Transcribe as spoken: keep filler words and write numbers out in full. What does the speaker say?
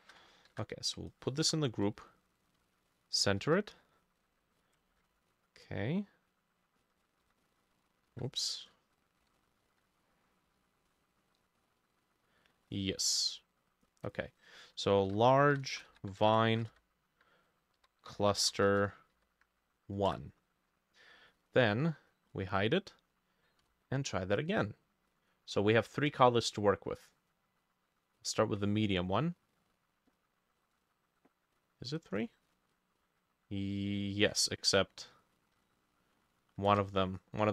Okay, so we'll put this in the group. Center it. Okay. Oops. Yes. Okay. So large vine cluster one. Then we hide it and try that again. So we have three colors to work with. Start with the medium one. Is it three? Yes, except one of them, one of